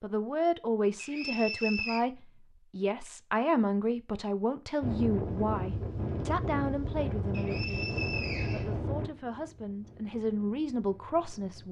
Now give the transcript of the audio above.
but the word always seemed to her to imply, "Yes, I am hungry, but I won't tell you why." She sat down and played with him a little, but the thought of her husband and his unreasonable crossness